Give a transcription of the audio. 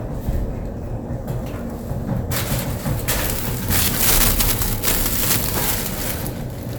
(no speech)